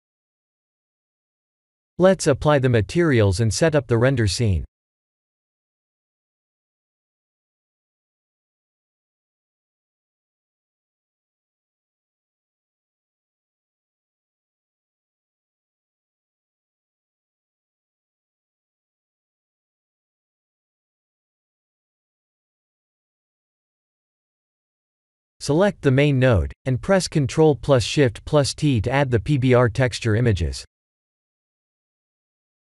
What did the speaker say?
Let's apply the materials and set up the render scene. Select the main node, and press Ctrl+Shift+T to add the PBR texture images.